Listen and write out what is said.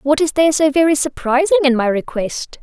What is there so very surprising in my request?